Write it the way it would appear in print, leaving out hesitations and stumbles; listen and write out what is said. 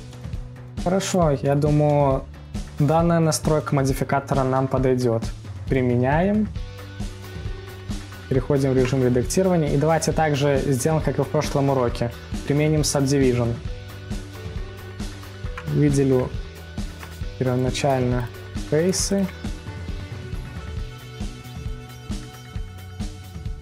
Хорошо, я думаю, данная настройка модификатора нам подойдет. Применяем. Переходим в режим редактирования. И давайте также сделаем, как и в прошлом уроке. Применим Subdivision. Выделю первоначально фейсы.